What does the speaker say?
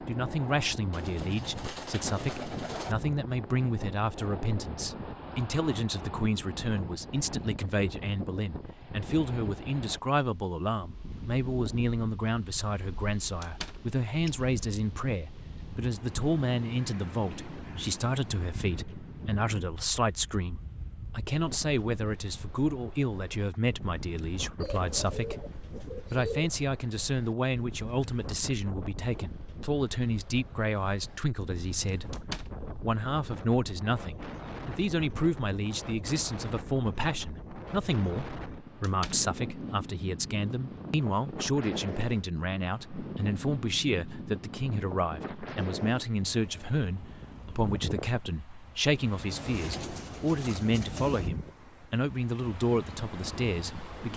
"Do nothing rashly, my dear liege," said Suffolk; "nothing that may bring with it after repentance." Intelligence of the queen's return was instantly conveyed to Anne Boleyn, and filled her with indescribable alarm. Mabel was kneeling on the ground beside her grandsire, with her hands raised as in prayer; but as the tall man entered the vault, she started to her feet, and uttered a slight scream. "I cannot say whether it is for good or ill that you have met, my dear liege," replied Suffolk; "but I fancy I can discern the way in which your ultimate decision will be taken." The tall attorney's deep grey eyes twinkled as he said, "One half of naught is nothing. But these only prove, my liege, the existence of a former passion, nothing more," remarked Suffolk, after he had scanned them. Meanwhile, Shoreditch and Paddington ran out, and informed Bouchier that the king had arrived, and was mounting in search of Herne, upon which the captain, shaking off his fears, ordered his men to follow him, and opening the little door at the top of the stairs, began